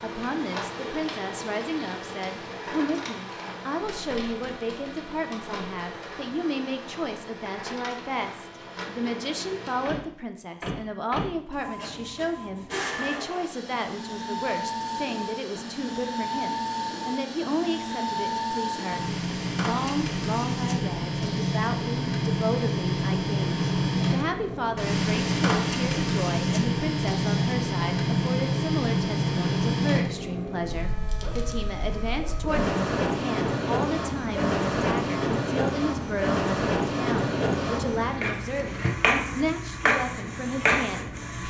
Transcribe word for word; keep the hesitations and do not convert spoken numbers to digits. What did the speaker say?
Upon this, the princess, rising up, said, "Come with me. I will show you what vacant apartments I have, that you may make choice of that you like best." The magician followed the princess, and of all the apartments she showed him, made choice of that which was the worst, saying that it was too good for him, and that he only accepted it to please her. Long, long I read, and devoutly, devotedly I gazed. The happy father embraced her with tears of joy, and the princess on her side afforded similar testimonies of her extreme pleasure. Fatima advanced toward him with his hand all the time with his dagger concealed in his girdle under his gown, which Aladdin observing, and snatched the weapon from his hand.